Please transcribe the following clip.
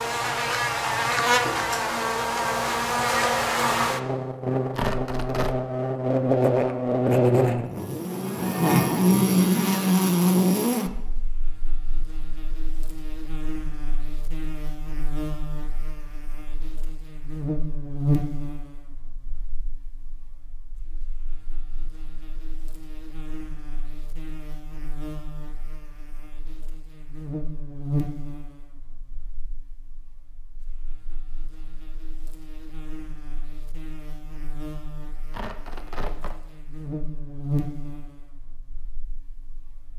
(no speech)